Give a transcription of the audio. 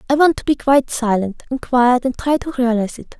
I want to be quite silent and quiet and try to realize it.